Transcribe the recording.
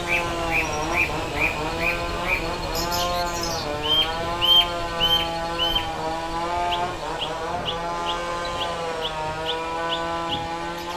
(no speech)